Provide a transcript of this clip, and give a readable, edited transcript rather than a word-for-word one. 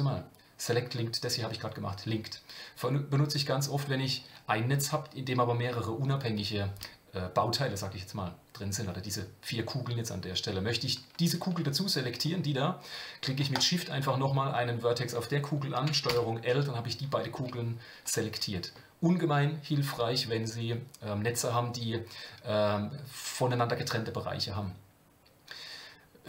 Mal. Select Linked, das hier habe ich gerade gemacht, Linked. Benutze ich ganz oft, wenn ich ein Netz habe, in dem aber mehrere unabhängige Bauteile, sage ich jetzt mal, drin sind, oder diese 4 Kugeln jetzt an der Stelle. Möchte ich diese Kugel dazu selektieren, die da, klicke ich mit Shift einfach nochmal einen Vertex auf der Kugel an, Steuerung L, dann habe ich die beiden Kugeln selektiert. Ungemein hilfreich, wenn Sie Netze haben, die voneinander getrennte Bereiche haben.